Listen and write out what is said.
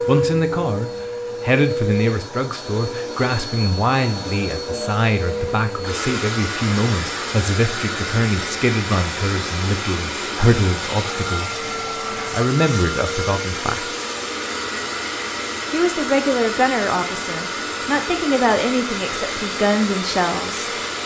Once in the car, headed for the nearest drugstore, grasping wildly at the side or at the back of the seat every few moments as the district attorney skidded round curves and literally hurdled obstacles, I remembered a forgotten fact. He was the regular gunner officer, not thinking about anything except his guns and shells.